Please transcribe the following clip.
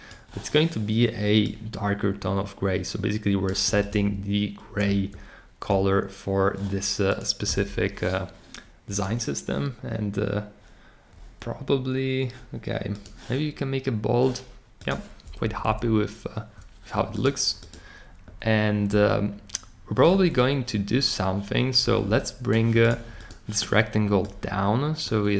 It's going to be a darker tone of gray. So basically we're setting the gray color for this specific design system, and probably, okay, maybe you can make it bold. Yeah, quite happy with how it looks. And we're probably going to do something. So let's bring this rectangle down so